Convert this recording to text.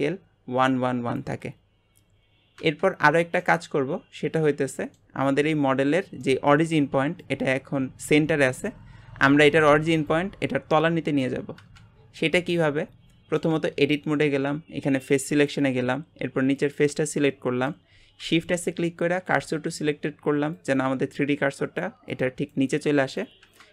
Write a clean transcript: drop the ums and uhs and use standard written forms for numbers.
Scale 1 1 1 থাকে। এরপর আরও একটা কাজ করব, সেটা হইতেছে আমাদের এই মডেলের যে অরিজিন পয়েন্ট এটা এখন সেন্টারে আছে, আমরা এটার অরিজিন পয়েন্ট এটার তলানিতে নিয়ে যাব। সেটা কিভাবে? প্রথমত এডিট মোডে গেলাম, এখানে ফেস সিলেকশনে গেলাম, এরপর নিচের ফেসটা সিলেক্ট করলাম, শিফট এসে ক্লিক করে কার্সর টু সিলেক্টেড করলাম যেন আমাদের 3D কার্সরটা এটার ঠিক নিচে চলে আসে।